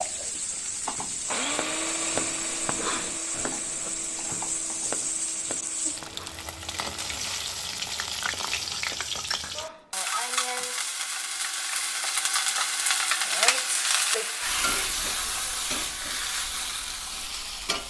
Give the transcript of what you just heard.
(no speech)